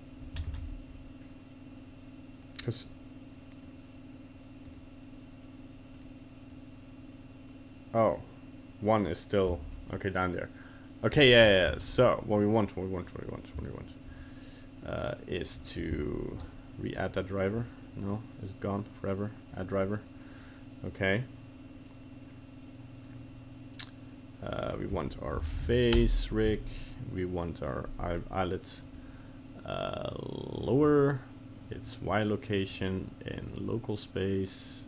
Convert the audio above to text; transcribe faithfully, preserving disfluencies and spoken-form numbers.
Because oh, one is still okay down there. Okay, yeah, yeah, yeah. So what we want, what we want, what we want, what we want, uh, is to re-add that driver. No, is it gone forever? Add driver. Okay. Uh, we want our face rig. We want our eyelet uh, lower. Its Y location in local space.